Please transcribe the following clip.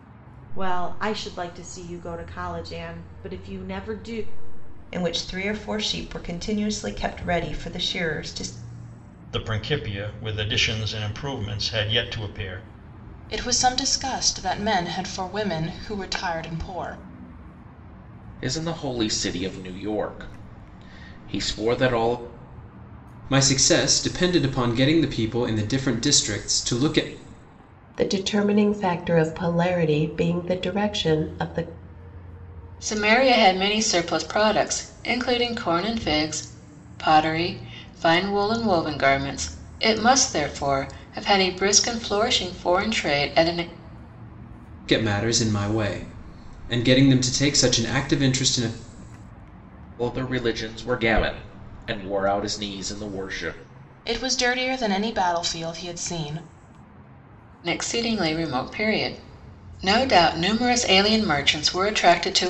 Well, I should like to see you go to college, Anne, but if you never do... In which 3 or 4 sheep were continuously kept ready for the shearers to... The Principia, with additions and improvements, had yet to appear. It was some disgust that men had for women who were tired and poor. Is in the holy city of New York. He swore that all... My success depended upon getting the people in the different districts to look at... The determining factor of polarity being the direction of the... Samaria had many surplus products, including corn and figs, pottery, fine wool and woven garments. It must, therefore, have had a brisk and flourishing foreign trade at an... Get matters in my way, and getting them to take such an active interest in a... Other religions were gammon, and wore out his knees in the worship. It was dirtier than any battlefield he had seen. An exceedingly remote period. No doubt numerous alien merchants were attracted to